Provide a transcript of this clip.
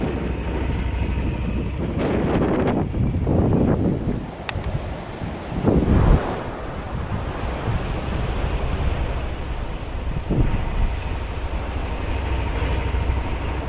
(no speech)